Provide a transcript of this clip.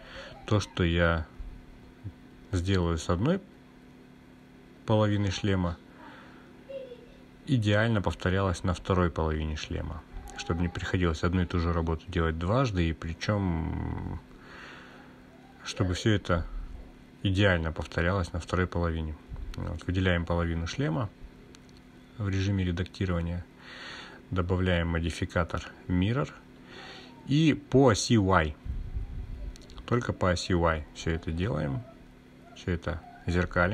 то, что я сделаю с одной половины шлема, идеально повторялось на второй половине шлема, чтобы не приходилось одну и ту же работу делать дважды, и причем, чтобы все это идеально повторялось на второй половине. Вот, выделяем половину шлема в режиме редактирования, добавляем модификатор Mirror и по оси Y, только по оси Y все это делаем, все это зеркалим.